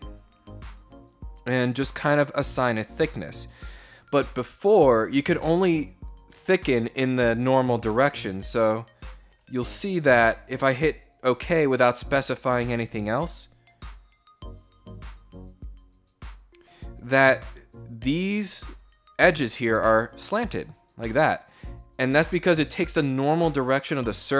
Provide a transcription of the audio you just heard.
and just kind of assign a thickness. But before, you could only thicken in the normal direction, so you'll see that if I hit OK without specifying anything else, that these edges here are slanted like that. And that's because it takes the normal direction of the surface